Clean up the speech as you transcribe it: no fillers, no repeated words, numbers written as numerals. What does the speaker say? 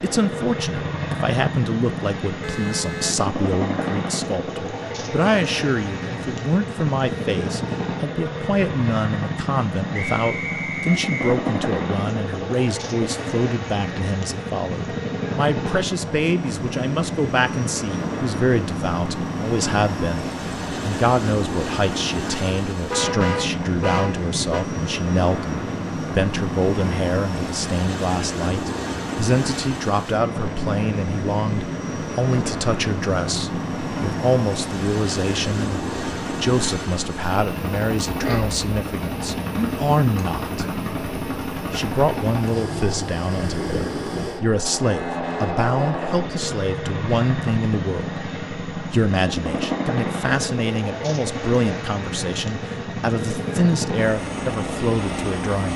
It's unfortunate if I happen to look like what pleased some soppy old Greek sculptor, but I assure you that if it weren't for my face, I'd be a quiet nun in a convent without... Then she broke into a run, and her raised voice floated back to him as it followed. My precious babies, which I must go back and see. He was very devout, always had been, and God knows what heights she attained and what strength she drew down to herself when she knelt and bent her golden hair under the stained glass light. His entity dropped out of her plane, and he longed only to touch her dress, with almost the realization that Joseph must have had of Mary's eternal significance. You are not. She brought one little fist down onto him. You're a slave, a bound, helpless slave to one thing in the world. Your imagination. To make fascinating and almost brilliant conversation out of the thinnest air that ever floated through a drawing